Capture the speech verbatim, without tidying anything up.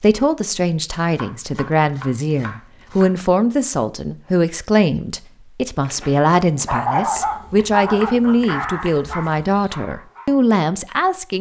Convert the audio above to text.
They told the strange tidings to the Grand Vizier, who informed the Sultan, who exclaimed, "It must be Aladdin's palace, which I gave him leave to build for my daughter. New lamps asking